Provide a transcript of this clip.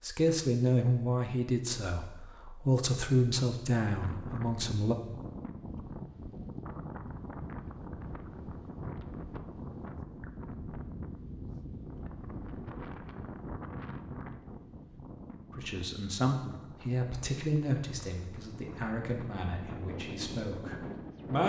Scarcely knowing why he did so, Walter threw himself down among some creatures, and some he had particularly noticed him because of the arrogant manner in which he spoke.